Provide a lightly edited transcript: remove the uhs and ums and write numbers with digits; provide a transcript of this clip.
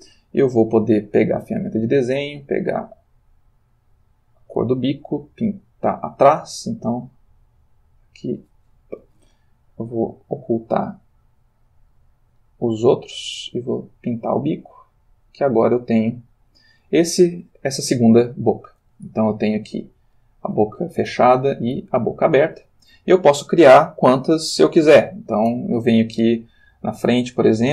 Eu vou poder pegar a ferramenta de desenho, pegar a cor do bico, pintar atrás. Então, aqui eu vou ocultar os outros e vou pintar o bico, que agora eu tenho essa segunda boca. Então eu tenho aqui a boca fechada e a boca aberta. Eu posso criar quantas eu quiser. Então eu venho aqui na frente, por exemplo,